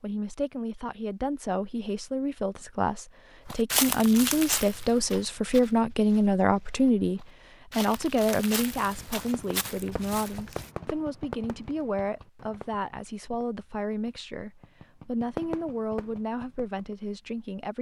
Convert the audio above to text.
When he mistakenly thought he had done so, he hastily refilled his glass, taking unusually stiff doses for fear of not getting another opportunity, and altogether omitting to ask Pevens's leave for these maraudings. Pevin was beginning to be aware of that as he swallowed the fiery mixture, but nothing in the world would now have prevented his drinking every